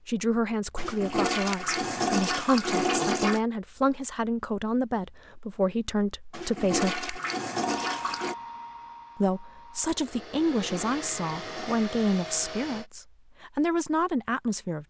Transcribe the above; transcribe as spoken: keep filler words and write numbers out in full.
She drew her hands quickly across her eyes and was conscious that the man had flung his hat and coat on the bed before he turned to face her. Though such of the Englishes I saw were in gay enough spirits, and there was not an atmosphere of